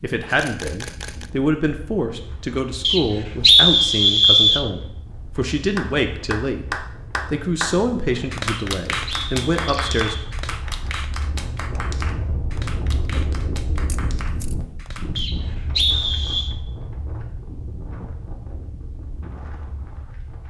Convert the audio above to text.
If it hadn't been, they would have been forced to go to school without seeing Cousin Helen, for she didn't wake till late. They grew so impatient of the delay and went upstairs.